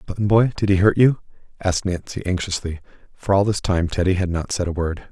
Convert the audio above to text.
"Button Boy, did he hurt you?" asked Nancy anxiously, for all this time Teddy had not said a word.